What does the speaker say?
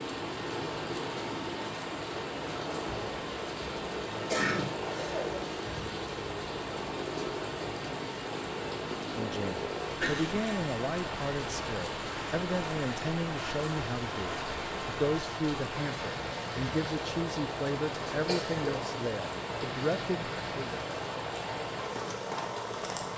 Jake. It began in a light-hearted spirit, evidently intending to show me how to do it. It goes through the hamper and gives a cheesy flavor to everything that's there. It directed